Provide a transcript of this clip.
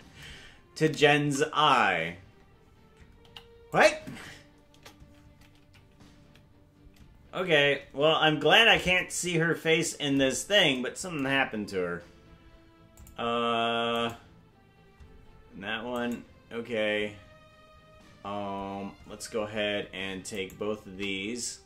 to Jen's eye. Right? Okay, well, I'm glad I can't see her face in this thing, but something happened to her. That one, okay. Let's go ahead and take both of these.